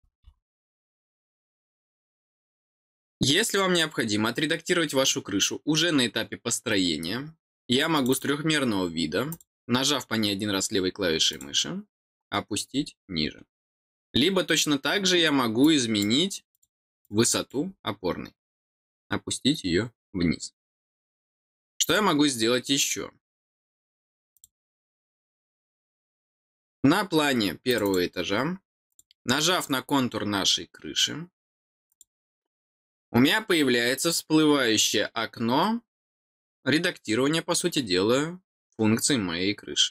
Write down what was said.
Если вам необходимо отредактировать вашу крышу уже на этапе построения, я могу с трехмерного вида, нажав по ней один раз левой клавишей мыши, опустить ниже. Либо точно так же я могу изменить высоту опорной, опустить ее вниз. Что я могу сделать еще? На плане первого этажа, нажав на контур нашей крыши, у меня появляется всплывающее окно редактирования, по сути дела, функций моей крыши.